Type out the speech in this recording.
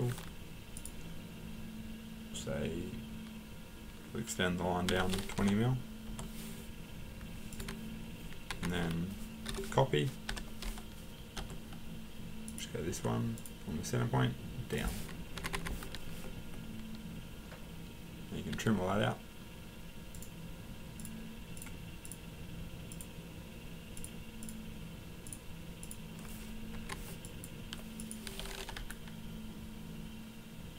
say we'll extend the line down 20 mil, and then copy, just go this one from the center point down. And you can trim all that out.